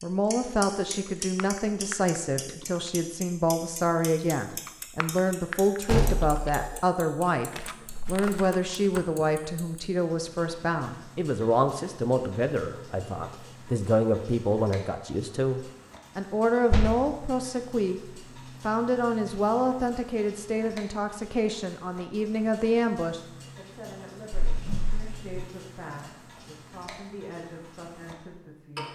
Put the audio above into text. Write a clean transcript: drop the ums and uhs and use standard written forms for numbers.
Romola felt that she could do nothing decisive until she had seen Baldassare again, and learned the full truth about that other wife, learned whether she were the wife to whom Tito was first bound. It was a wrong system altogether, I thought. This going of people when I got used to. An order of no prosequi, founded on his well-authenticated state of intoxication on the evening of the ambush, had set him at liberty. Shades of fat, which softened the edge of such antipathy.